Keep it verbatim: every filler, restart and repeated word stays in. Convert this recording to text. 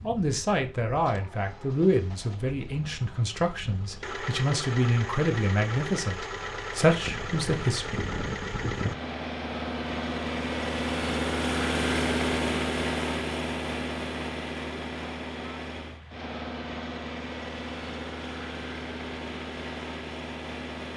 On this site there are, in fact, the ruins of very ancient constructions which must have been incredibly magnificent. Such was the history.